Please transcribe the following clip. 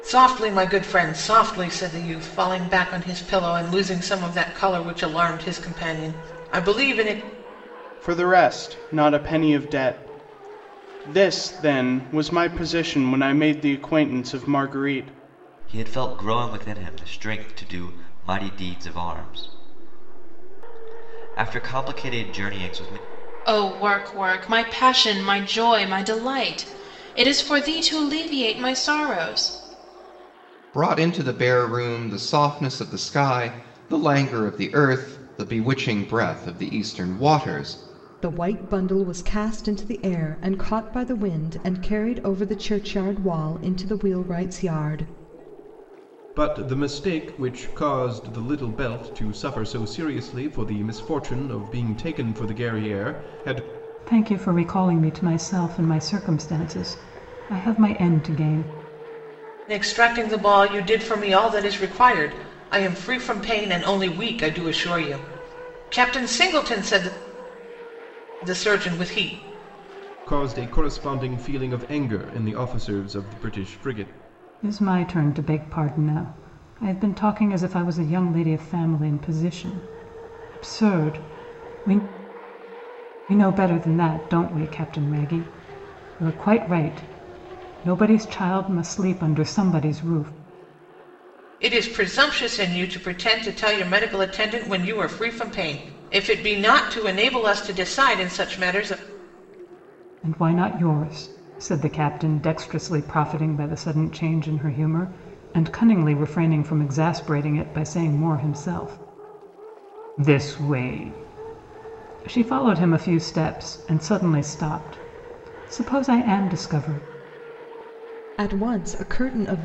"Softly, my good friend, softly," said the youth, falling back on his pillow, and losing some of that color which alarmed his companion. "I believe in it." For the rest, not a penny of debt. This, then, was my position when I made the acquaintance of Marguerite. He had felt growing within him the strength to do mighty deeds of arms. After complicated journeyings with me... "Oh, work, work, my passion, my joy, my delight! It is for thee to alleviate my sorrows." Brought into the bare room, the softness of the sky, the languor of the earth, the bewitching breath of the eastern waters. The white bundle was cast into the air and caught by the wind and carried over the churchyard wall into the wheelwright's yard. But the mistake which caused the little belt to suffer so seriously for the misfortune of being taken for the Guerrière had... Thank you for recalling me to myself and my circumstances. I have my end to gain. In extracting the ball, you did for me all that is required. I am free from pain and only weak, I do assure you. Captain Singleton, said the surgeon with heat, caused a corresponding feeling of anger in the officers of the British frigate. It is my turn to beg pardon now. I have been talking as if I was a young lady of family and position. Absurd. We know better than that, don't we, Captain Wragge? You are quite right. Nobody's child must sleep under somebody's roof. It is presumptuous in you to pretend to tell your medical attendant when you are free from pain, if it be not to enable us to decide in such matters. And why not yours? Said the captain, dexterously profiting by the sudden change in her humor, and cunningly refraining from exasperating it by saying more himself. This way. She followed him a few steps, and suddenly stopped. Suppose I am discovered? At once a curtain of